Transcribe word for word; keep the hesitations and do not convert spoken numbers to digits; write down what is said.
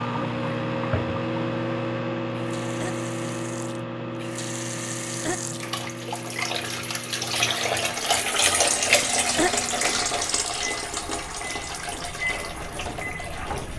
(no speech)